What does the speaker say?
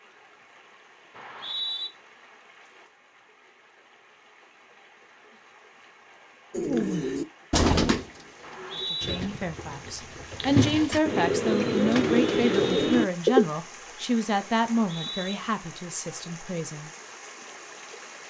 Jane Fairfax. And Jane Fairfax, though no great favourite with her in general, she was at that moment very happy to assist in praising.